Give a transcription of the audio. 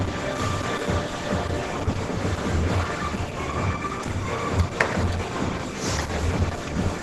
(no speech)